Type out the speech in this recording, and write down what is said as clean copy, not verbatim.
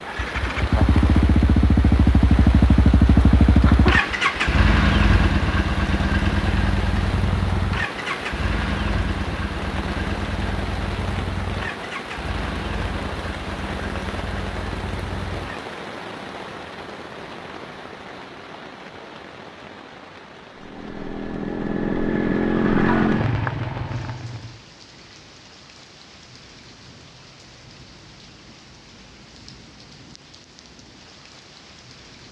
(no speech)